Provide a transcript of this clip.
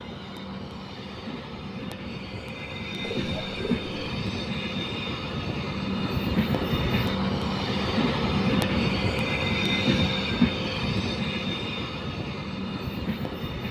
(no speech)